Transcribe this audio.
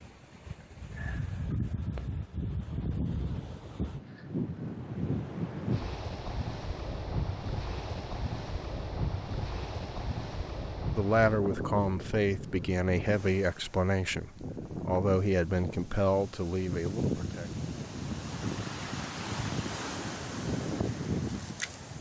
The latter, with calm faith, began a heavy explanation, although he had been compelled to leave a little protected.